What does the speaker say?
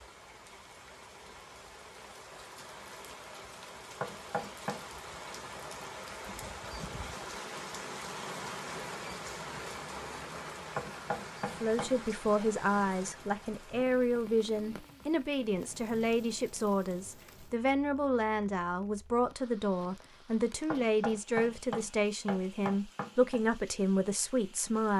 Floated before his eyes like an aerial vision. In obedience to her ladyship's orders, the venerable landau was brought to the door, and the two ladies drove to the station with him, looking up at him with a sweet smile.